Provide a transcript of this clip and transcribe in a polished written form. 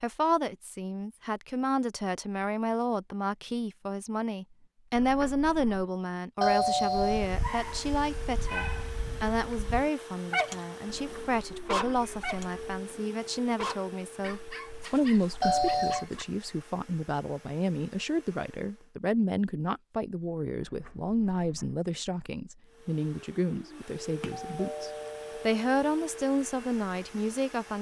Her father, it seems, had commanded her to marry my lord the Marquis for his money. And there was another nobleman, or else a chevalier, that she liked better, and that was very fond of her, and she fretted for the loss of him, I fancy, but she never told me so. One of the most conspicuous of the chiefs who fought in the Battle of Miami assured the writer the red men could not fight the warriors with long knives and leather stockings, meaning the dragoons with their sabers and boots. They heard on the stillness of the night music of